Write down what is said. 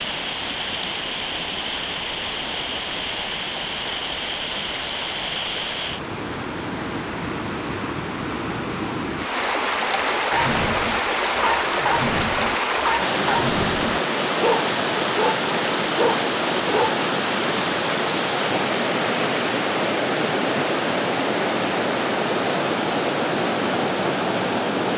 (no speech)